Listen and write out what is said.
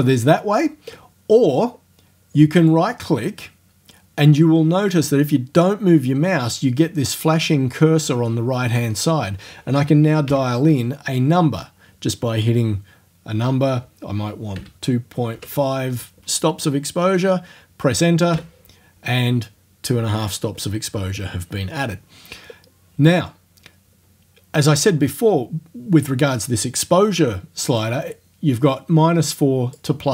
There's that way, or you can right click and you will notice that if you don't move your mouse, you get this flashing cursor on the right hand side, and I can now dial in a number just by hitting a number. I might want 2.5 stops of exposure, press enter, and 2.5 stops of exposure have been added. Now, as I said before, with regards to this exposure slider, you've got -4 to +4.